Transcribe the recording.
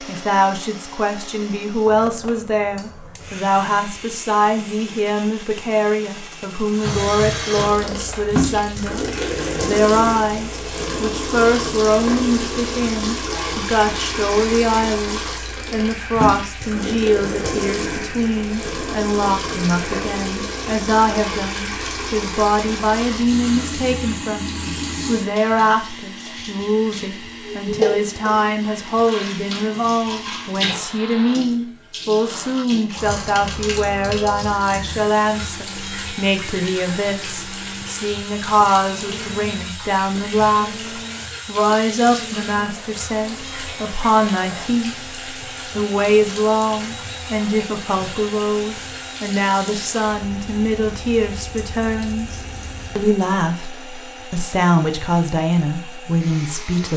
If thou shouldst question me who else was there, thou hast beside thee him of Becaria, of whom the gore at Florence split asunder. Their eyes, which first were only within, gushed o'er the eyelids, and the frost congealed the tears between, and locked them up again, as I have done. His body by a demon is taken from him, who thereafter rules it until his time has wholly been revolved. Whence he to me, full soon shalt thou see where thine eye shall answer make to thee of this, seeing the cause which raineth down the blast. Rise up, the master said, upon thy feet. The way is long, and difficult the road, and now the sun to Middle Tierce returns. He laughed, a sound which caused Diana, waiting speechless